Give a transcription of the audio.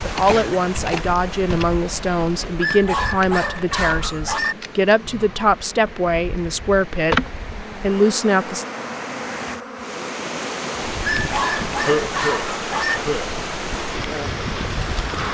All at once I dodge in among the stones and begin to climb up to the terraces, get up to the top stepway in the square pit, and loosen out the...